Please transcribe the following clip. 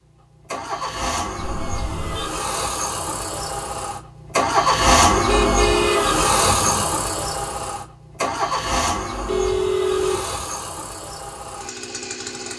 (no speech)